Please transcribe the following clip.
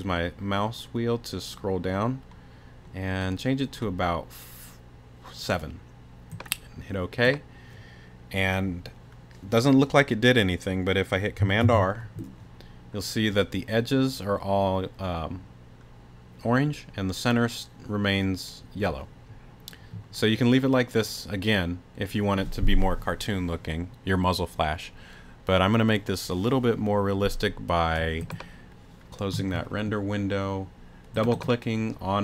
my mouse wheel to scroll down and change it to about 7 and hit OK. And it doesn't look like it did anything, but if I hit Command R, you'll see that the edges are all orange and the center remains yellow. So you can leave it like this again if you want it to be more cartoon looking, your muzzle flash. But I'm going to make this a little bit more realistic by closing that render window, double clicking on